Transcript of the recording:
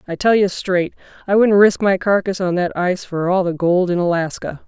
I tell you straight, I wouldn't risk my carcass on that ice for all the gold in Alaska.